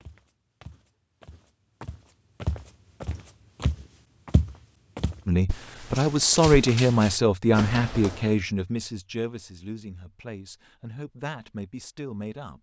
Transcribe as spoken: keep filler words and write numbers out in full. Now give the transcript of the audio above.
But I was sorry to hear myself the unhappy occasion of Missus Jervis's losing her place, and hope that may be still made up.